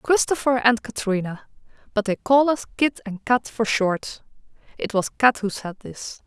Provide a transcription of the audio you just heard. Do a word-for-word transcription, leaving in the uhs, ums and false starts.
Christopher and Katrina, but they call us Kit and Kat for short. It was Kat who said this.